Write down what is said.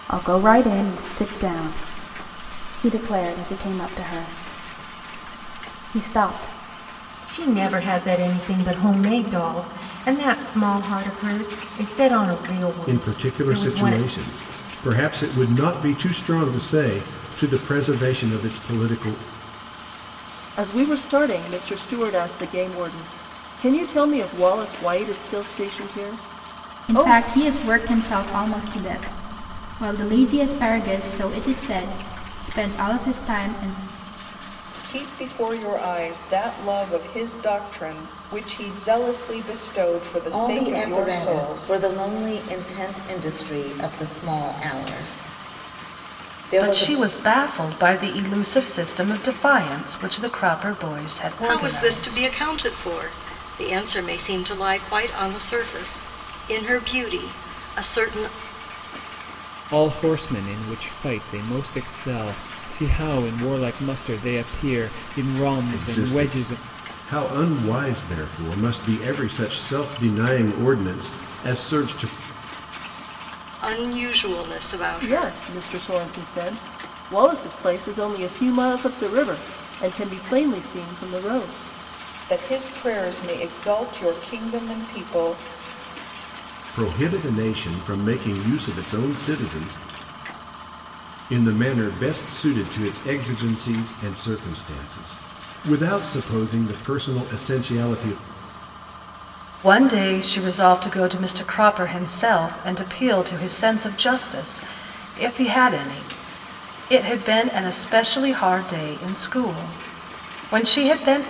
"I'll go right in and sit down," he declared as he came up to her. He stopped. "She never has had anything but homemade dolls, and that small heart of hers is set on a real one. In particular situations, perhaps it would not be too strong to say, to the preservation of its political..." As we were starting, Mr. Stewart asked the game warden, "Can you tell me if Wallace White is still stationed here?" In fact, he has worked himself almost to death, while the Lady Asparagus, so it is said, spends all of his time in... "Keep before your eyes that love of his doctrine which he zealously bestowed for the sake of your souls, for the lonely, intent industry of the small hours." But she was baffled by the elusive system of defiance which the Cropper boys had organized. How was this to be accounted for? The answer may seem to lie quite on the surface. In her beauty, a certain... "All horsemen in which fight they most excel, see how in warlike muster they appear, in rhombs and wedges of..." How unwise, therefore, must be every such self-denying ordinance as serves to... "Unusualness about her." "Yes," Mr. Sorensen said. "Wallace's place is only a few miles up the river, and can be plainly seen from the road." "That his prayers may exalt your kingdom and people." "Prohibit a nation from making use of its own citizens in the manner best suited to its exigencies and circumstances, without supposing the personal essentiality of..." One day she resolved to go to Mr. Cropper himself and appeal to his sense of justice, if he had any. It had been an especially hard day in school. When she had bent